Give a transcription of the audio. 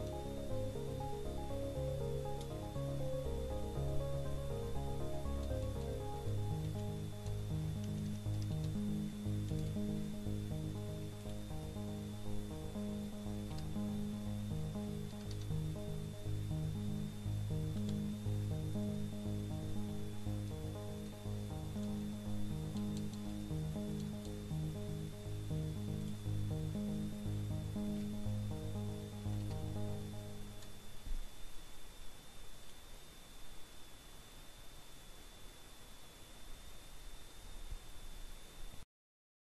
(no speech)